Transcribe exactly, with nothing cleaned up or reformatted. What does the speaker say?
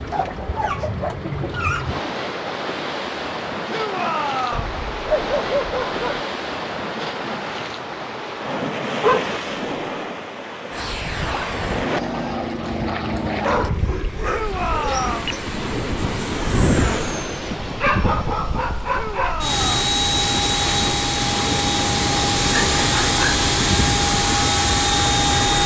(no speech)